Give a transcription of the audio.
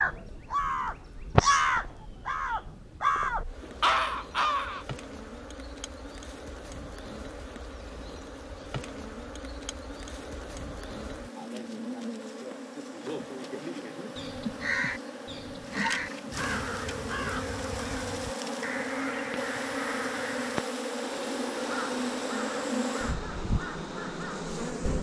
(no speech)